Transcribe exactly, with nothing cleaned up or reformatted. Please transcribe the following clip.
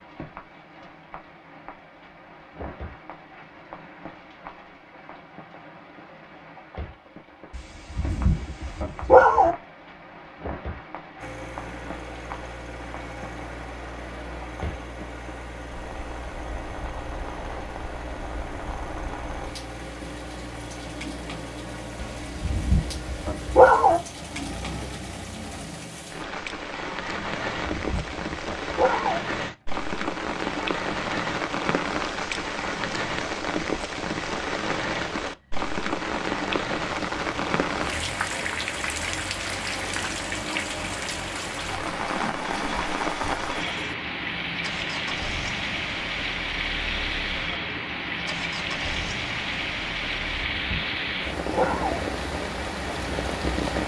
(no speech)